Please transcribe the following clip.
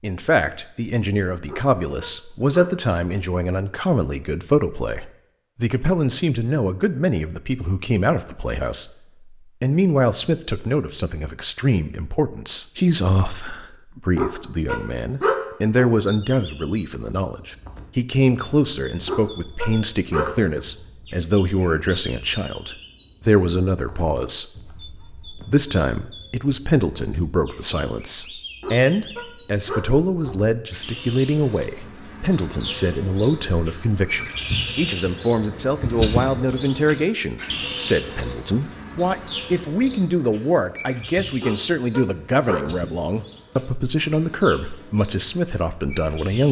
In fact, the engineer of the Cobulus was at the time enjoying an uncommonly good photoplay. The Capellans seemed to know a good many of the people who came out of the playhouse, and meanwhile Smith took note of something of extreme importance. "He's off," breathed the young man, and there was undoubted relief in the knowledge. He came closer and spoke with painstaking clearness, as though he were addressing a child. There was another pause. This time, it was Pendleton who broke the silence. And, as Spatola was led gesticulating away, Pendleton said in a low tone of conviction. "Each of them forms itself into a wild note of interrogation," said Pendleton. "Why, if we can do the work, I guess we can certainly do the governing, Reblong." Up a position on the curb, much as Smith had often done when a young